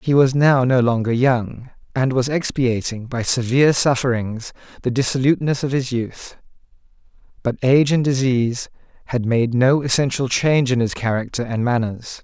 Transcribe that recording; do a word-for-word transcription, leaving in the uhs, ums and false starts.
He was now no longer young, and was expiating by severe sufferings the dissoluteness of his youth. But age and disease had made no essential change in his character and manners.